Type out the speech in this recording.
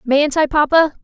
Mayn't I, Papa?